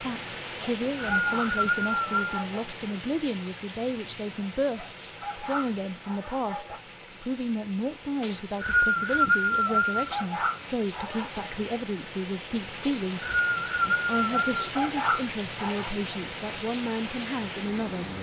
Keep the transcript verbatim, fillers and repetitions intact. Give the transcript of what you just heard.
perhaps trivial and commonplace enough to have been lost in oblivion with the day which gave them birth, flung again from the past, proving that naught dies without a possibility of resurrection, strove to keep back the evidences of deep feeling. "I have the strongest interest in your patient that one man can have in another,"